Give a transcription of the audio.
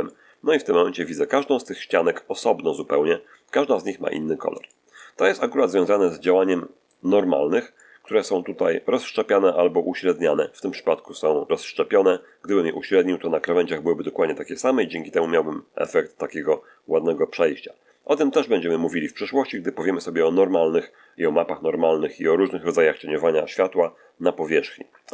No i w tym momencie widzę każdą z tych ścianek osobno zupełnie. Każda z nich ma inny kolor. To jest akurat związane z działaniem normalnych, które są tutaj rozszczepiane albo uśredniane. W tym przypadku są rozszczepione. Gdybym je uśrednił, to na krawędziach byłyby dokładnie takie same i dzięki temu miałbym efekt takiego ładnego przejścia. O tym też będziemy mówili w przyszłości, gdy powiemy sobie o normalnych i o mapach normalnych i o różnych rodzajach cieniowania światła na powierzchni.